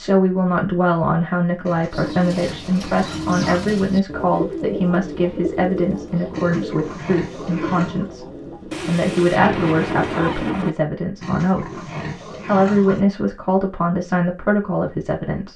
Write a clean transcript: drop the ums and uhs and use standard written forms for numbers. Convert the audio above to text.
So we will not dwell on how Nikolai Parfenovich impressed on every witness called that he must give his evidence in accordance with truth and conscience, and that he would afterwards have to repeat his evidence on oath. How every witness was called upon to sign the protocol of his evidence,